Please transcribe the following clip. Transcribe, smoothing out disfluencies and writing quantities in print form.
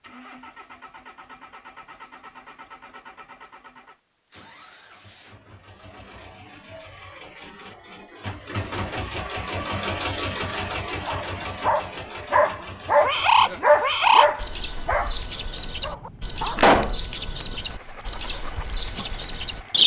(no speech)